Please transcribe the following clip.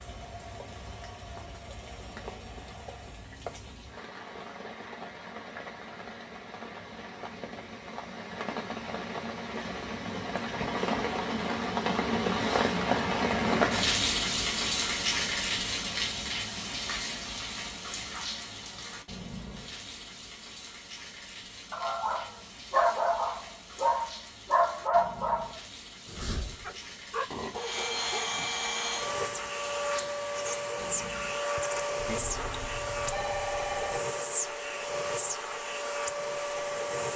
(no speech)